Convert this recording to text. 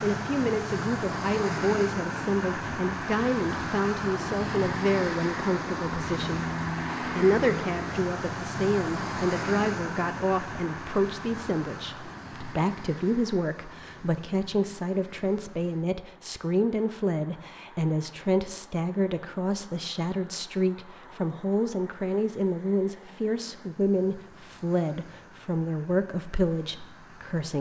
In a few minutes a group of idle boys had assembled, and Diamond found himself in a very uncomfortable position. Another cab drew up at the stand, and the driver got off and approached the assemblage, back to view his work, but catching sight of Trent's bayonet, screamed and fled, and as Trent staggered across the shattered street, from holes and crannies in the ruins fierce women fled from their work of pillage, cursing.